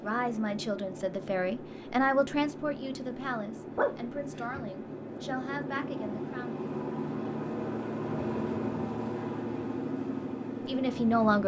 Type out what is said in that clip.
"Rise, my children," said the Fairy, "and I will transport you to the palace, and Prince Darling shall have back again the crown, even if he no longer